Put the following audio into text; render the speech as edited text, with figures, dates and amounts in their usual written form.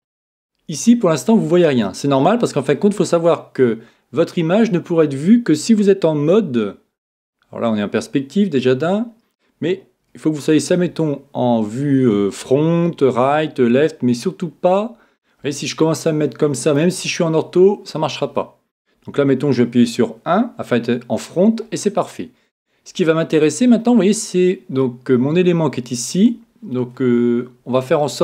Ici, pour l'instant, vous ne voyez rien. C'est normal parce qu'en fin de compte, il faut savoir que votre image ne pourra être vue que si vous êtes en mode... Alors là, on est en perspective déjà d'un, mais il faut que vous soyez ça, mettons, en vue front, right, left, mais surtout pas... Vous voyez, si je commence à me mettre comme ça, même si je suis en ortho, ça ne marchera pas. Donc là, mettons, je vais appuyer sur 1 afin d'être en front et c'est parfait. Ce qui va m'intéresser maintenant, vous voyez, c'est donc mon élément qui est ici. Donc on va faire en sorte